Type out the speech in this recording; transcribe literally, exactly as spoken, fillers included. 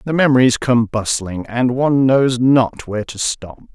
The memories come bustling, and one knows not where to stop.